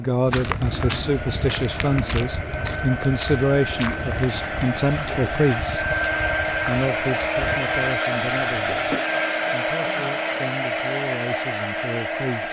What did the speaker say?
Regarded as his superstitious fancies in consideration of his contempt for priests and of his cosmopolitan benevolence, and partially extended to all races and to all creeds.